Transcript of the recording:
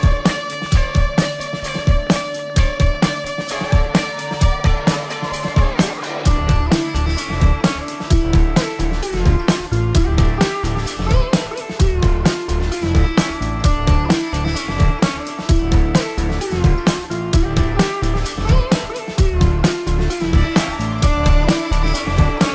(no speech)